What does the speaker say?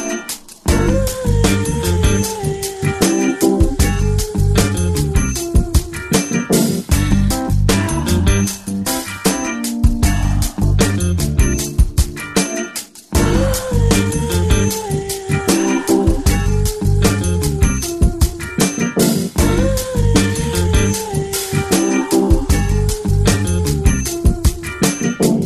(no speech)